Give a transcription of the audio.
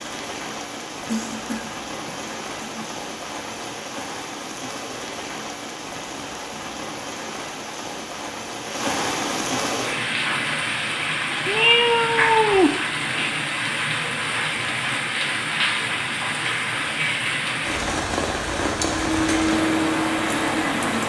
(no speech)